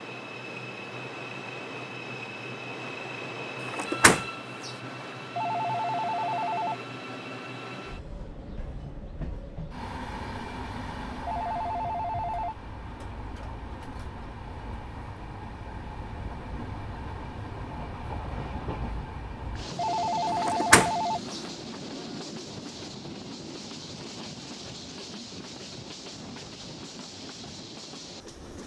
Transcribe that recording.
(no speech)